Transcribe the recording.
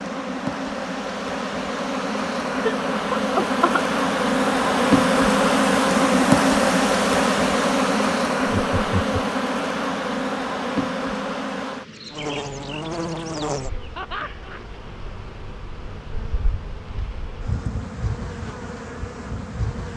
(no speech)